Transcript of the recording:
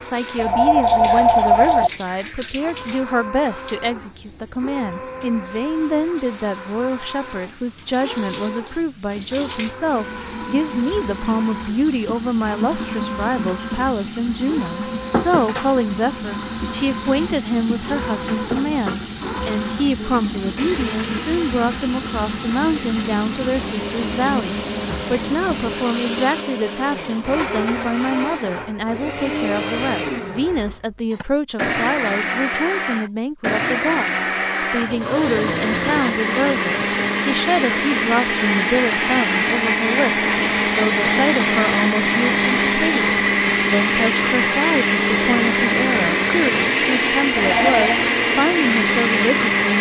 Psyche obediently went to the riverside, prepared to do her best to execute the command. In vain then did that royal shepherd, whose judgment was approved by Jove himself, give me the palm of beauty over my lustrous rivals Pallas and Juno. So, calling Zephyr, she acquainted him with her husband's command, and he, promptly obedient, soon brought them across the mountain down to their sister's valley, which now perform exactly the task imposed on you by my mother, and I will take care of the rest. Venus, at the approach of twilight, returned from the banquet of the gods, bathing odors and crowned with roses. She shed a few drops from the billet fountain over her lips, though the sight of her almost moved him to pity, then touched her side with the point of his arrow, who, whose temple it was, finding her so religiously